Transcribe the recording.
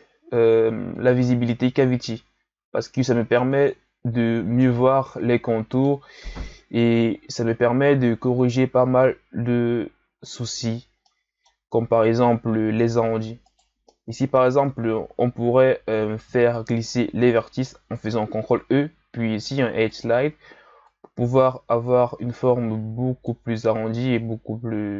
la visibilité Cavity, parce que ça me permet de mieux voir les contours et ça me permet de corriger pas mal de soucis, comme par exemple les arrondis. Ici par exemple on pourrait faire glisser les vertices en faisant CTRL E, puis ici un Edge Slide, pour pouvoir avoir une forme beaucoup plus arrondie et beaucoup plus